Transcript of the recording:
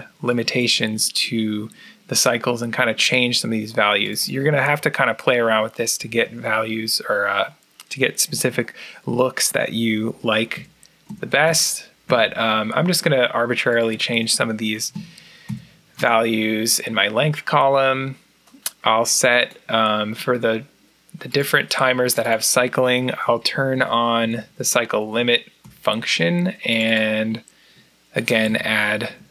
limitations to the cycles and kind of change some of these values. You're going to have to kind of play around with this to get values or to get specific looks that you like the best. But I'm just going to arbitrarily change some of these values in my length column. I'll set for the different timers that have cycling, I'll turn on the cycle limit function and again add